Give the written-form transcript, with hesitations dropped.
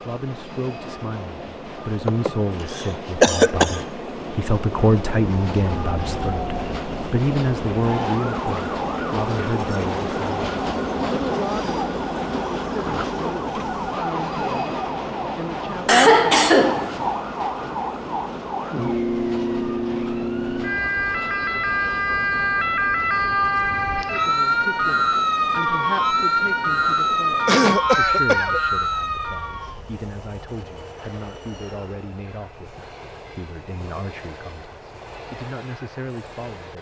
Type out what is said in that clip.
Robin strove to smile, but his own soul was sick within his body. He felt the cord tighten again about his throat. But even as the world reeled forward, Robin heard Brother say, "Little Robin, and perhaps would take me to the place." For sure I should have had the prize, even as I told you, had not Hubert already made off with her. Hubert in the archery contest. It did not necessarily follow that